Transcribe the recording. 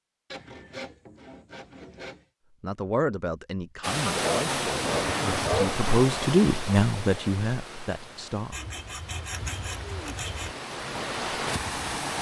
Not worried about any kind of life. What do you propose to do now that you have that star?